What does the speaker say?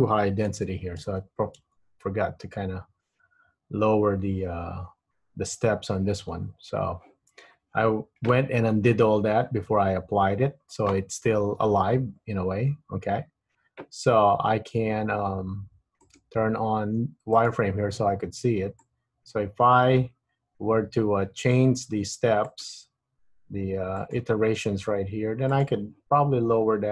high density here, so I forgot to kind of lower the steps on this one. So I went and undid all that before I applied it, so it's still alive in a way. Okay, so I can turn on wireframe here so I could see it. So if I were to change the steps, the iterations right here, then I could probably lower that